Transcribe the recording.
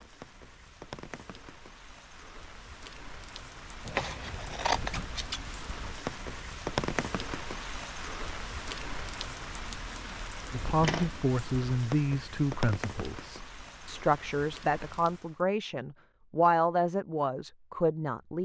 Positive forces in these two principles. Structures that the conflagration, wild as it was, could not leave.